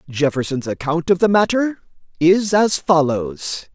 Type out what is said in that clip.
Jefferson's account of the matter is as follows.